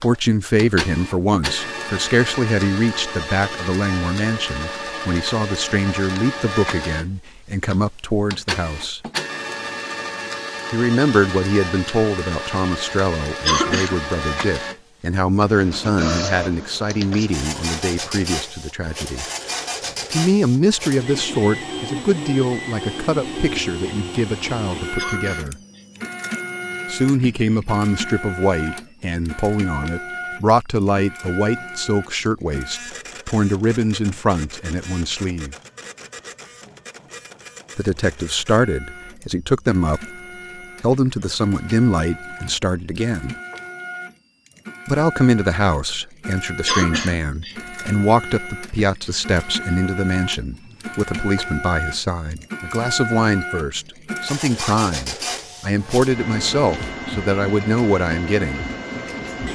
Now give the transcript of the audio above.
Fortune favored him for once, for scarcely had he reached the back of the Langmore mansion when he saw the stranger leap the brook again and come up towards the house. He remembered what he had been told about Tom Ostrello and his wayward brother Dick, and how mother and son had had an exciting meeting on the day previous to the tragedy. To me, a mystery of this sort is a good deal like a cut-up picture that you give a child to put together. Soon he came upon the strip of white, and, pulling on it, brought to light a white silk shirtwaist, torn to ribbons in front and at one sleeve. The detective started as he took them up, held them to the somewhat dim light, and started again. "But I'll come into the house," answered the strange man, and walked up the piazza steps and into the mansion, with a policeman by his side. "A glass of wine first, something prime. I imported it myself, so that I would know what I am getting."